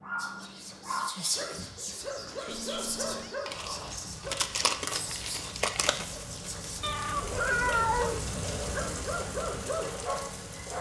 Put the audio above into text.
(no speech)